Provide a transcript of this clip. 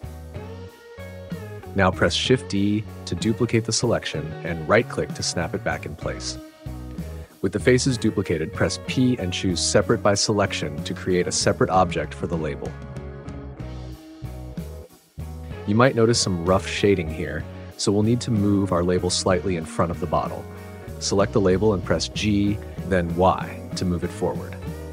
Now press Shift-D to duplicate the selection and right-click to snap it back in place. With the faces duplicated, press P and choose Separate by Selection to create a separate object for the label. You might notice some rough shading here, so we'll need to move our label slightly in front of the bottle. Select the label and press G, then Y to move it forward.